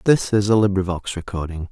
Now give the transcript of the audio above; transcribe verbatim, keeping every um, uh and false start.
This is a LibriVox recording.